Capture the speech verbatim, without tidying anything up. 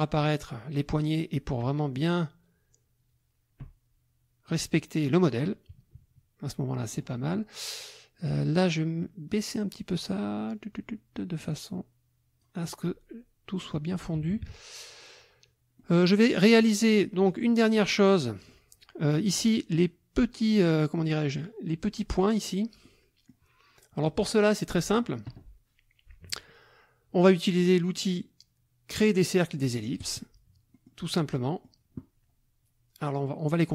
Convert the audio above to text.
apparaître les poignées et pour vraiment bien respecter le modèle. À ce moment-là, c'est pas mal. Euh, là, je vais baisser un petit peu ça de façon à ce que tout soit bien fondu. Euh, je vais réaliser donc une dernière chose. Euh, ici, les petits, euh, comment dirais-je, les petits points ici. Alors pour cela, c'est très simple. On va utiliser l'outil créer des cercles, des ellipses, tout simplement. Alors on va, on va les